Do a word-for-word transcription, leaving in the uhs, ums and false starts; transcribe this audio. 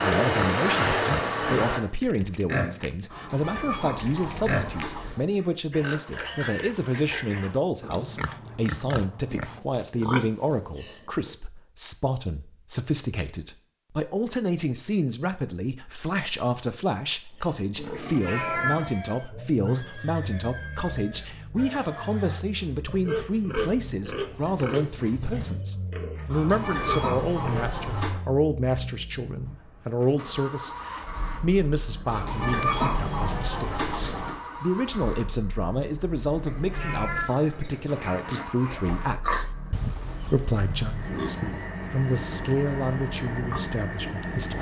Chaotic and emotional nature, though often appearing to deal with these things, as a matter of fact uses substitutes, many of which have been listed. But there is a physician in the doll's house, a scientific, quietly moving oracle, crisp, Spartan, sophisticated. By alternating scenes rapidly, flash after flash, cottage, field, mountaintop, field, mountaintop, cottage, we have a conversation between three places rather than three persons. In remembrance of our old master, our old master's children, and our old service, me and Missus Bach need to keep them as it stands. The original Ibsen drama is the result of mixing up five particular characters through three acts, replied John Roseman, from the scale on which your new establishment is to be